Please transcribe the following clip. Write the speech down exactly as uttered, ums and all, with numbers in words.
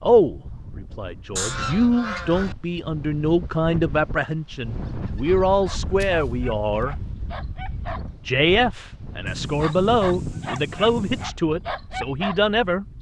"Oh," replied George, "you don't be under no kind of apprehension. We're all square, we are. J F, and a score below, with a clove hitched to it, so he done ever."